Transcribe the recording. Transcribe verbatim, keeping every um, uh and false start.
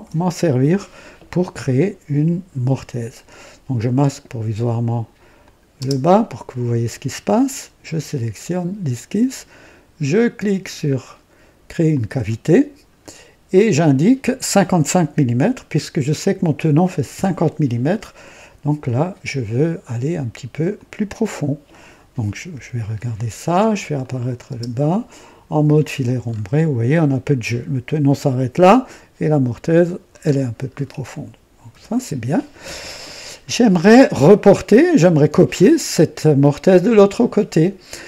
m'en servir pour créer une mortaise. Donc je masque provisoirement le bas pour que vous voyez ce qui se passe. Je sélectionne l'esquisse, je clique sur créer une cavité et j'indique cinquante-cinq millimètres puisque je sais que mon tenon fait cinquante millimètres. Donc là, je veux aller un petit peu plus profond. Donc je, je vais regarder ça, je fais apparaître le bas en mode filet ombré. Vous voyez, on a un peu de jeu. Le tenon s'arrête là et la mortaise, elle est un peu plus profonde. Donc ça, c'est bien. J'aimerais reporter, j'aimerais copier cette mortaise de l'autre côté.